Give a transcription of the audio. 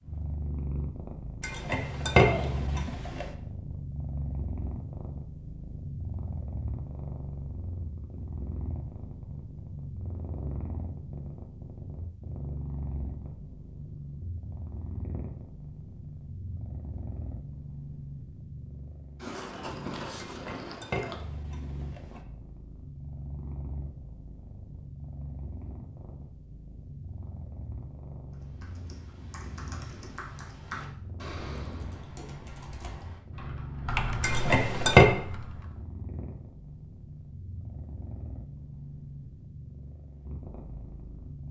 (no speech)